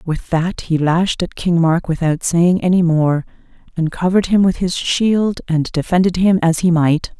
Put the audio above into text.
With that he lashed at King Mark without saying any more, and covered him with his shield and defended him as he might.